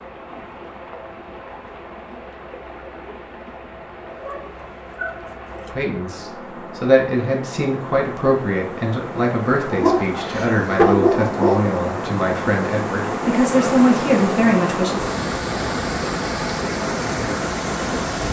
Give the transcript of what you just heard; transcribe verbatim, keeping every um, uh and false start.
Acquaintance, so that it had seemed quite appropriate and like a birthday speech to utter my little testimonial to my friend Edward. Because there's someone here who very much wishes...